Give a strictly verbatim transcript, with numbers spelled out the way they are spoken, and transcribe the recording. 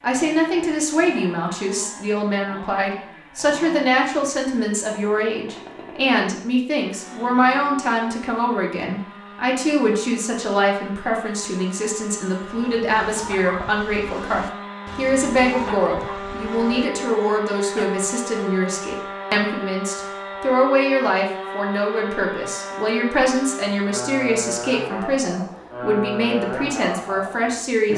"I say nothing to dissuade you, Malchus," the old man replied. "Such are the natural sentiments of your age. And, methinks, were my own time to come over again, I too would choose such a life in preference to an existence in the polluted atmosphere of ungrateful Carthage. Here is a bag of gold. You will need it to reward those who have assisted in your escape. I am convinced. Throw away your life for no good purpose, while your presence and your mysterious escape from prison would be made the pretense for a fresh series